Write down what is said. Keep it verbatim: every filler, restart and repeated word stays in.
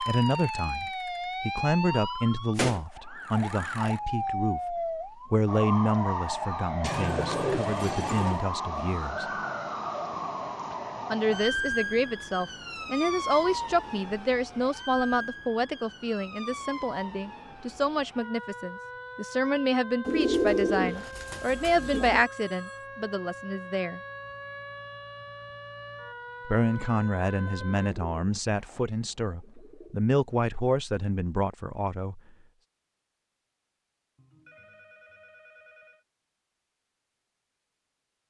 At another time, he clambered up into the loft under the high-peaked roof, where lay numberless forgotten things covered with the dim dust of years. Under this is the grave itself, and it has always struck me that there is no small amount of poetical feeling in this simple ending to so much magnificence. The sermon may have been preached by design, or it may have been by accident, but the lesson is there. Baron Conrad and his men-at-arms sat foot in stirrup. The milk-white horse that had been brought for Otto